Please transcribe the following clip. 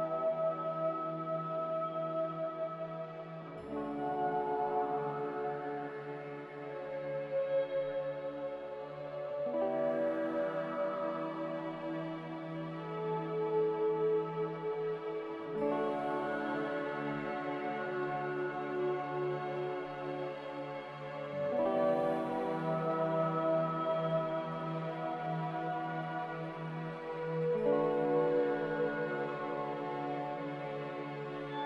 (no speech)